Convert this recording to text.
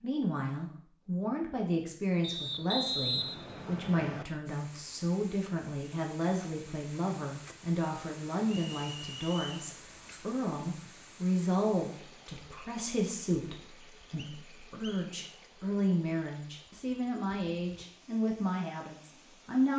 Meanwhile, warned by the experience with Leslie, which might have turned out so differently had Leslie played lover and offered London life to Doris, Earle resolved to press his suit and urge early marriage. "Even at my age, and with my habits, I'm not